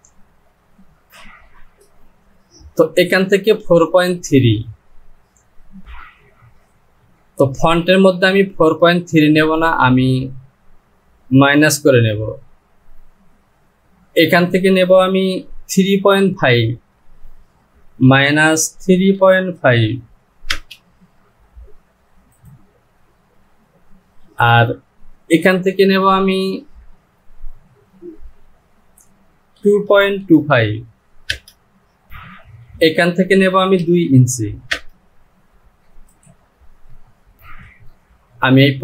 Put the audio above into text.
তো এখান থেকে 4.3, তো ফন্টের মধ্যে আমি 4.3 নেব না, আমি মাইনাস করে নেব। এখান থেকে নেব আমি 3.5 মাইনাস 3.5, আর এখান থেকে নেব আমি 2.25, এখান থেকে নেব আমি 2 ইঞ্চি। আমি